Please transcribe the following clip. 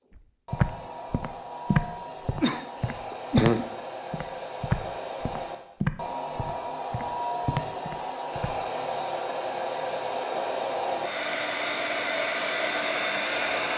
(no speech)